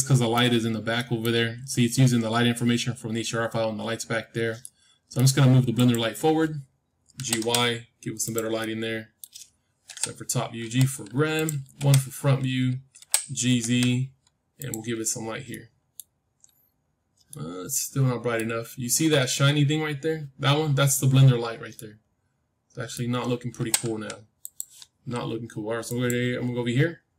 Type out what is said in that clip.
because the light is in the back over there. See, it's using the light information from the HDR file and the light's back there. So I'm just going to move the blender light forward. GY, give it some better lighting there. Set for top view, G for gram, 1 for front view, GZ, and we'll give it some light here. It's still not bright enough. You see that shiny thing right there? That one? That's the blender light right there. It's actually not looking pretty cool now. Not looking cool. Alright, so I'm going to go over here.